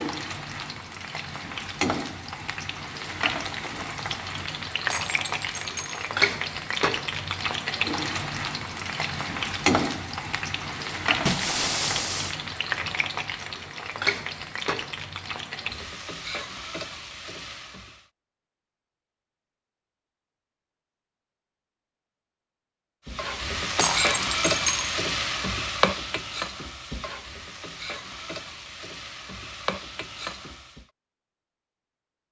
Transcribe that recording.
(no speech)